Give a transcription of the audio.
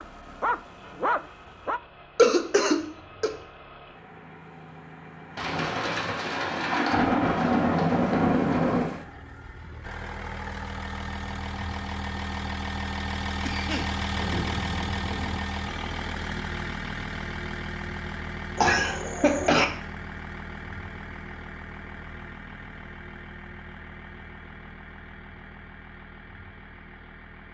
(no speech)